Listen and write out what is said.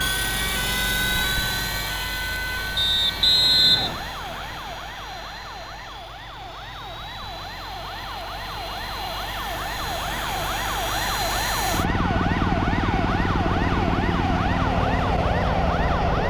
(no speech)